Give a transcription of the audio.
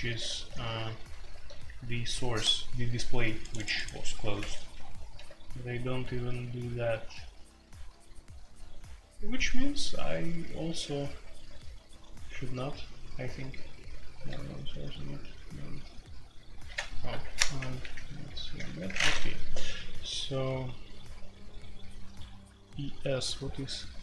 is the source, the display, which was closed. They don't even do that, which means I also should not, I think. No, source not. Let's see that. Okay, so ES, what is